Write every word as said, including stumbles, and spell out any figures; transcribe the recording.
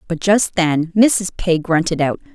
But just then, Missus Pig grunted out,